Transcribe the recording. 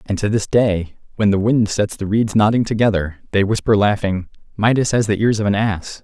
And to this day, when the wind sets the reeds nodding together, they whisper laughing, "Midas has the ears of an ass."